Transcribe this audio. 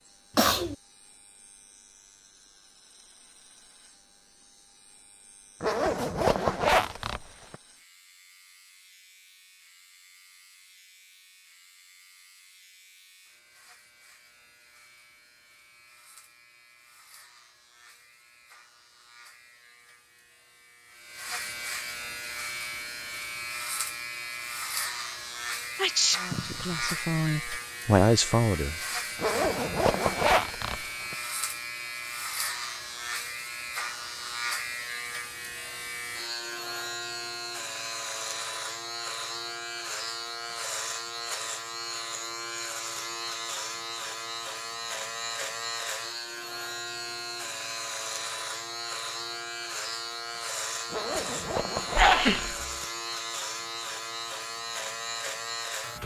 To classify. My eyes followed her.